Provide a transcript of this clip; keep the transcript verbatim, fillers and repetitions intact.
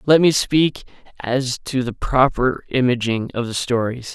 Let me speak as to the proper imaging of the stories.